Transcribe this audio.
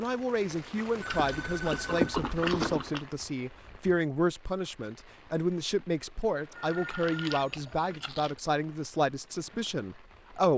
I will raise a hue and cry because my slaves have thrown themselves into the sea, fearing worse punishment, and when the ship makes port, I will carry you out as baggage without exciting the slightest suspicion. Oh,